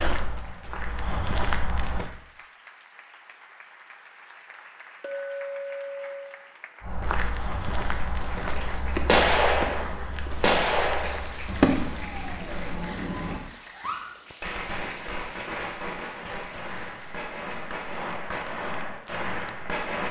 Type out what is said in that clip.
(no speech)